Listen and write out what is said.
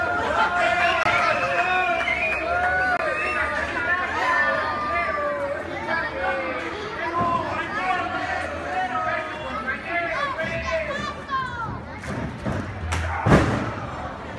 (no speech)